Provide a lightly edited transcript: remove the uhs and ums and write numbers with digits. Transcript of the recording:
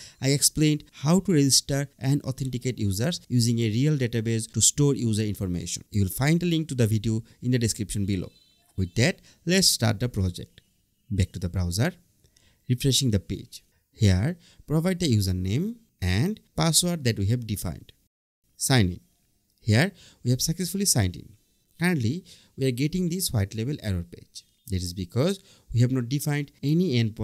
I explained how to register and authenticate users using a real database to store user information. You will find a link to the video in the description below. With that, let's start the project. Back to the browser, refreshing the page. Here, provide the username and password that we have defined. Sign in. Here, we have successfully signed in. Currently, we are getting this white label error page. That is because we have not defined any endpoint